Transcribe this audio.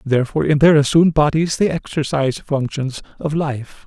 Therefore, in their assumed bodies, they exercise functions of life.